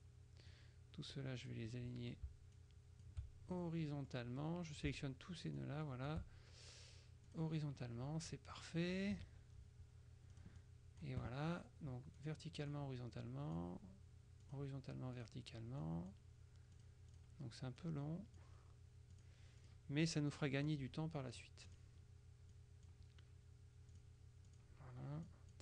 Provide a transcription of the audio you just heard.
Tout cela, je vais les aligner horizontalement. Je sélectionne tous ces nœuds-là, voilà. Horizontalement, c'est parfait. Et voilà, donc verticalement, horizontalement, verticalement. Donc c'est un peu long, mais ça nous fera gagner du temps par la suite. Voilà.